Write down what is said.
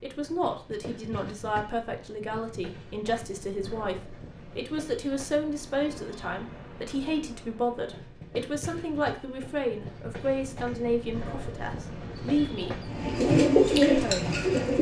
It was not that he did not desire perfect legality in justice to his wife. It was that he was so indisposed at the time that he hated to be bothered. It was something like the refrain of Gray's Scandinavian prophetess, "Leave me."